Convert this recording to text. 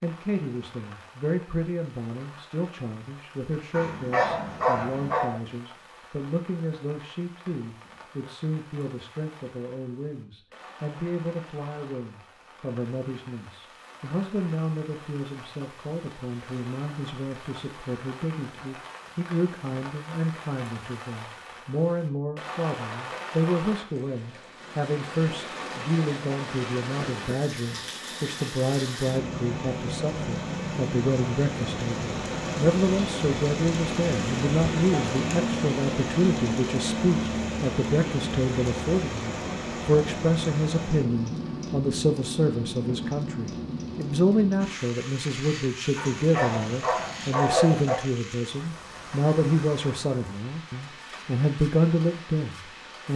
And Katie was there, very pretty and bonny, still childish, with her shirt dress and long trousers, but looking as though she, too, would soon feel the strength of her own wings and be able to fly away from her mother's nest. The husband now never feels himself called upon to remind his wife to support her dignity. He grew kinder and kinder to her, more and more fatherly. They were whisked away, having first duly gone through the amount of badgering which the bride and bridegroom had to suffer at the wedding breakfast table. Nevertheless, Sir Gregory was there, and did not lose the excellent opportunity which a speech at the breakfast table afforded him for expressing his opinion on the civil service of his country. It was only natural that Mrs. Woodward should forgive Alaric and receive him to her bosom, now that he was her son-in-law, and had begun to look dead.